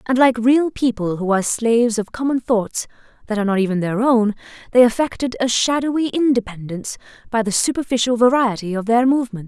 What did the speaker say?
And like real people who are slaves of common thoughts that are not even their own, they affected a shadowy independence by the superficial variety of their movements.